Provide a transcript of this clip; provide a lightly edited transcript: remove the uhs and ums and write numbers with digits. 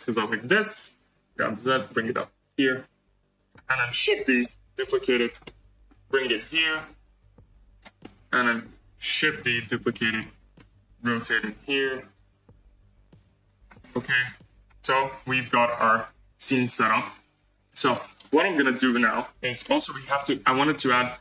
to go like this, grab Z, bring it up here, and then Shift D, duplicate it, bring it here, and then Shift D, duplicate it, rotate it here. Okay, so we've got our scene set up. So what I'm gonna do now is also I wanted to add